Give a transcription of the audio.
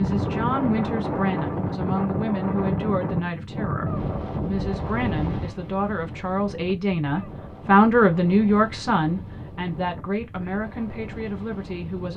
Mrs. John Winters Brannan was among the women who endured the Night of Terror. Mrs. Brannan is the daughter of Charles A. Dana, founder of the New York Sun, and that great American patriot of liberty who was